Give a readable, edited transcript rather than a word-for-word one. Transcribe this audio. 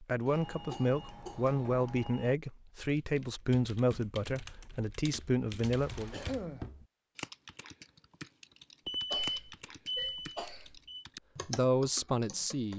Add 1 cup of milk, 1 well-beaten egg, 3 tablespoons of melted butter, and a teaspoon of vanilla Those spun at sea